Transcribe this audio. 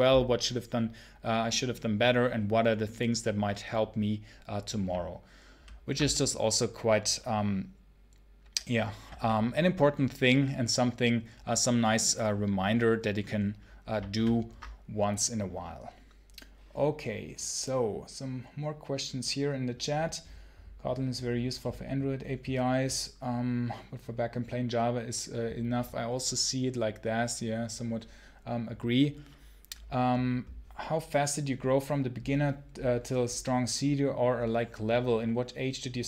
well, what should have done I should have done better, and what are the things that might help me tomorrow, which is just also quite an important thing, and something some nice reminder that you can do once in a while. Okay, so some more questions here in the chat. Kotlin is very useful for Android APIs, but for backend plain Java is enough. I also see it like that. Yeah, somewhat agree. How fast did you grow from the beginner till strong senior or like level? In what age did you